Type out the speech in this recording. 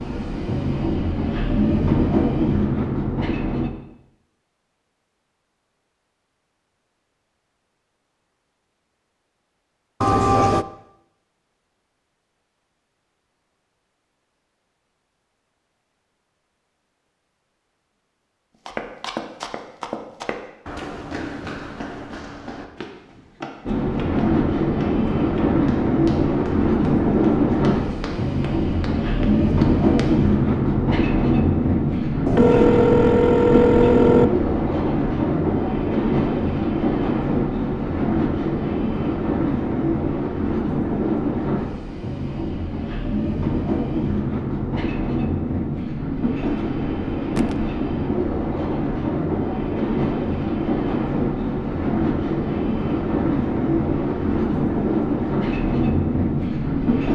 (no speech)